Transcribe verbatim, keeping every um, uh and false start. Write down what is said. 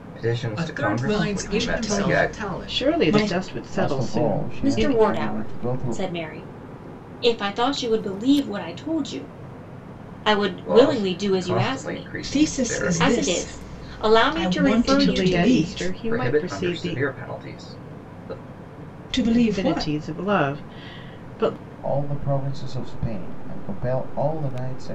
Petitions to Congress? What do you mean? Surely the dust would settle soon. Mister Wardauer, said Mary, if I thought you would believe what I told you, I would well, willingly do as you asked me. Thesis is as this. It is, allow me I to refer you to Easter. He might perceive the severe penalties. The to believe infinities of love, but all the provinces of Spain and compel all the knights